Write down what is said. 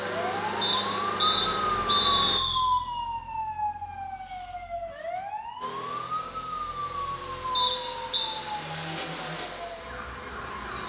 (no speech)